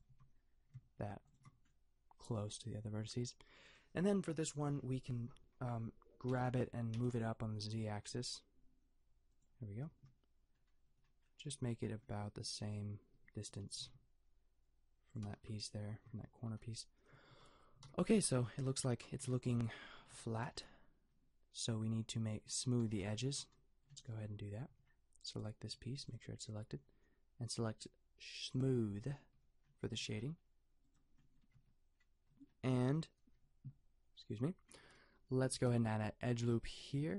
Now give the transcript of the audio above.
that close to the other vertices. And then for this one, we can grab it and move it up on the z-axis. There we go. Just make it about the same distance from that piece there, from that corner piece. Okay, so it looks like it's looking flat. So we need to smooth the edges. Let's go ahead and do that. Select this piece, make sure it's selected, and select smooth for the shading. And, excuse me, let's go ahead and add an edge loop here.